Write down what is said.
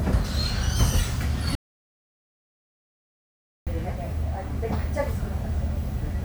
(no speech)